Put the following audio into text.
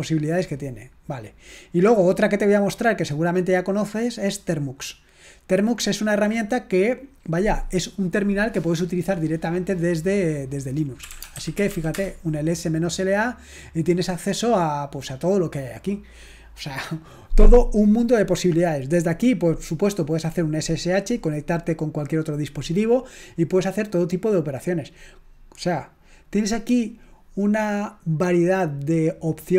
posibilidades que tiene. Vale. Y luego otra que te voy a mostrar, que seguramente ya conoces, es Termux. Termux es una herramienta que, vaya, es un terminal que puedes utilizar directamente desde Linux. Así que fíjate, un ls-la y tienes acceso a todo lo que hay aquí. O sea, todo un mundo de posibilidades. Desde aquí, por supuesto, puedes hacer un SSH y conectarte con cualquier otro dispositivo y puedes hacer todo tipo de operaciones. O sea, tienes aquí una variedad de opciones